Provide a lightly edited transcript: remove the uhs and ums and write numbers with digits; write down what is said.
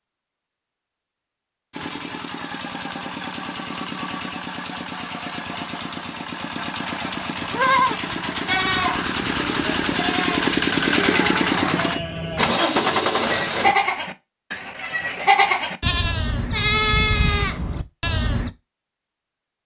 (no speech)